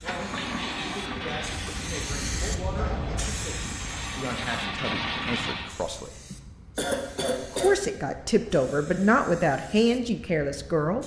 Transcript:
You got half tubby, mostly crossway. Of course it got tipped over, but not with that hand, you careless girl.